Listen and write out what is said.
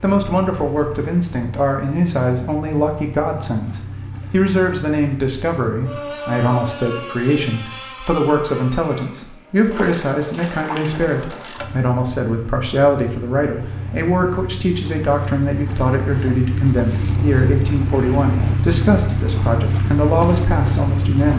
The most wonderful works of instinct are, in his eyes, only lucky godsends. He reserves the name discovery, I had almost said creation, for the works of intelligence. You have criticized and have kindly spared, I had almost said with partiality for the writer, a work which teaches a doctrine that you thought it your duty to condemn. Year 1841 discussed this project, and the law was passed almost unanimously.